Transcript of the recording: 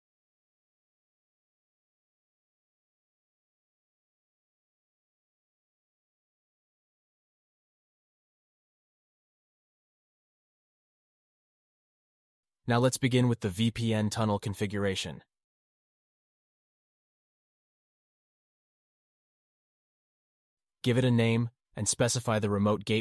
Now let's begin with the VPN tunnel configuration. Give it a name and specify the remote gateway